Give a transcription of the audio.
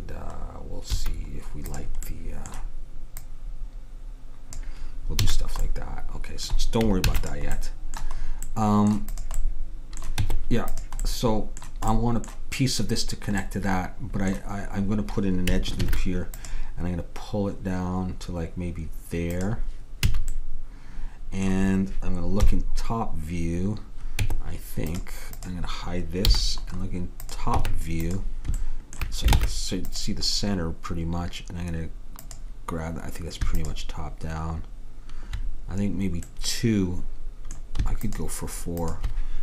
we'll see if we like the we'll do stuff like that. Okay, so just don't worry about that yet. Yeah, so I want a piece of this to connect to that, but I'm going to put in an edge loop here, and I'm going to pull it down to like maybe there, and I'm going to look in top view. I think I'm going to hide this and look in top view, so you can see the center pretty much, and I'm going to grab that. I think that's pretty much top down. I think maybe 2. I could go for 4.